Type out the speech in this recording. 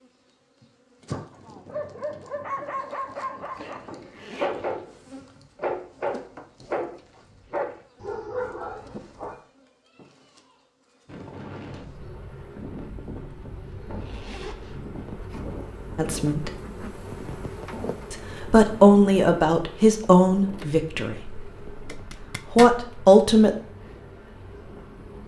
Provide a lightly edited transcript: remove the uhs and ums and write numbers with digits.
But only about his own victory. What ultimate